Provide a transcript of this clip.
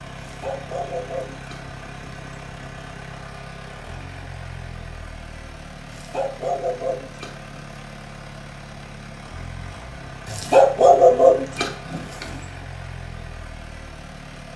(no speech)